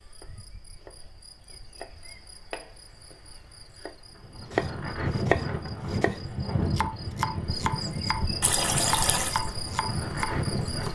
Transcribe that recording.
(no speech)